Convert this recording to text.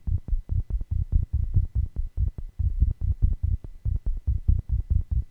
(no speech)